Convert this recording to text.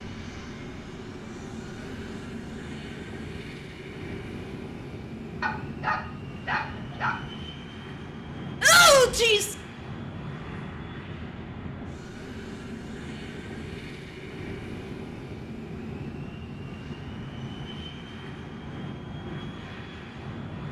Oh, jeez!